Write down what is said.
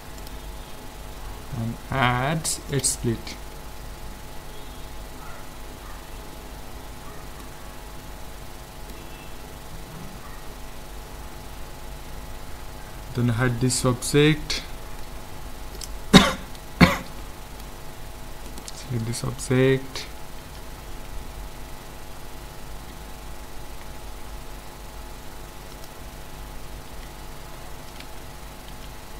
and add its split. Then hide this object. Select this object.